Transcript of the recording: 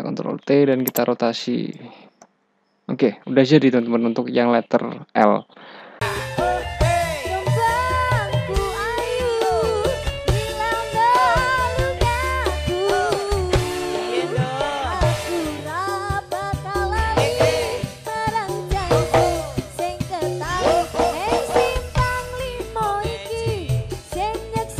Ctrl T dan kita rotasi. Oke, udah jadi teman-teman untuk yang letter L.